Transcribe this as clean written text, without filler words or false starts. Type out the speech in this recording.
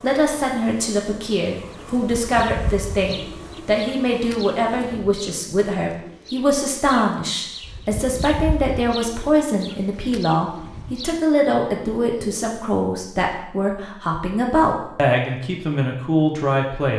Let us send her to the fakir who discovered this thing, that he may do whatever he wishes with her." He was astonished, and suspecting that there was poison in the pilaw, he took a little and threw it to some crows that were hopping about. "Bag and keep them in a cool, dry place.